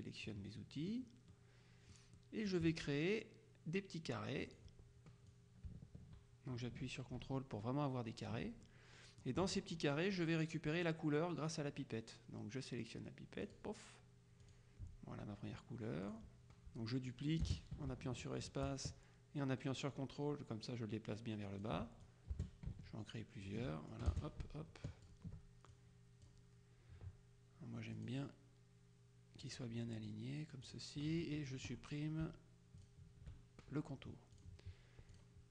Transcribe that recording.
Je sélectionne mes outils et je vais créer des petits carrés. Donc j'appuie sur CTRL pour vraiment avoir des carrés. Et dans ces petits carrés, je vais récupérer la couleur grâce à la pipette. Donc je sélectionne la pipette, pof. Voilà ma première couleur. Donc je duplique en appuyant sur espace et en appuyant sur CTRL, comme ça je le déplace bien vers le bas. Je vais en créer plusieurs. Voilà, hop, hop. Alors moi j'aime bien qu'il soit bien aligné comme ceci et je supprime le contour.